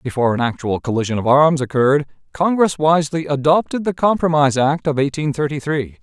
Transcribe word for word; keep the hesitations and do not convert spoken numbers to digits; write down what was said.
Before an actual collision of arms occurred, Congress wisely adopted the Compromise Act of eighteen thirty-three,